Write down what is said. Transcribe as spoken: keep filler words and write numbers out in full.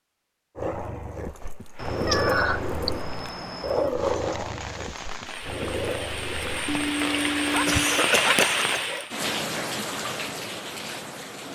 (no speech)